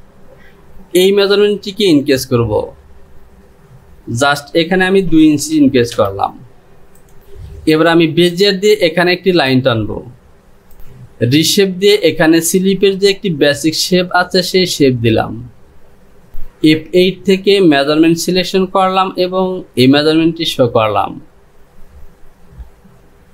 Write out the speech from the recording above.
এই মেজারমেন্টটিকে ইনকেস করব জাস্ট এখানে আমি 2 ইঞ্চি ইনকেস করলাম এবার আমি বেজিয়ার দিয়ে এখানে একটি লাইন টানবো রিশেপ দিয়ে এখানে স্লিপের যে একটি বেসিক শেপ আছে সেই শেপ দিলাম F8 থেকে মেজারমেন্ট সিলেকশন করলাম এবং এই মেজারমেন্টটি শো করলাম